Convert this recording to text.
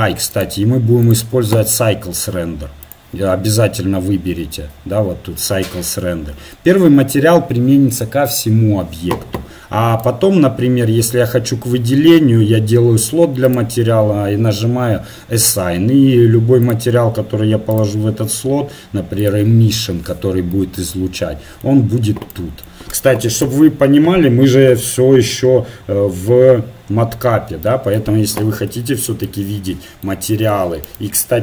И, кстати, мы будем использовать Cycles Render. Обязательно выберите, да, вот тут Cycles Render. Первый материал применится ко всему объекту. А потом, например, если я хочу к выделению, я делаю слот для материала и нажимаю Assign. И любой материал, который я положу в этот слот, например, Emission, который будет излучать, он будет тут. Кстати, чтобы вы понимали, мы же все еще в маткапе, да, поэтому если вы хотите все-таки видеть материалы, и, кстати,